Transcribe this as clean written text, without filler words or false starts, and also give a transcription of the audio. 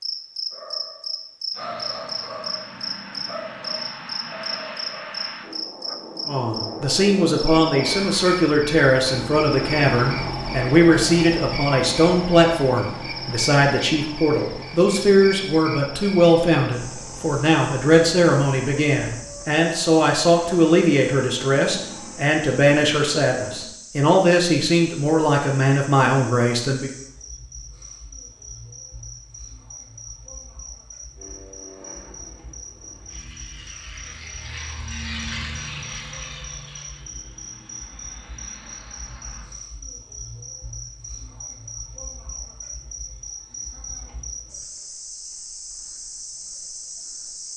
The scene was upon the semicircular terrace in front of the cavern, and we were seated upon a stone platform beside the chief portal. Those fears were but too well founded, for now the dread ceremony began, and so I sought to alleviate her distress and to banish her sadness. In all this he seemed more like a man of my own race than